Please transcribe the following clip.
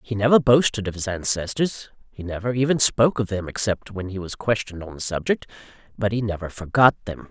He never boasted of his ancestors. He never even spoke of them except when he was questioned on the subject, but he never forgot them.